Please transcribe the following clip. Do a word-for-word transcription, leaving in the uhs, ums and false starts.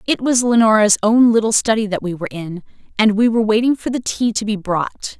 It was Lenora's own little study that we were in, and we were waiting for the tea to be brought.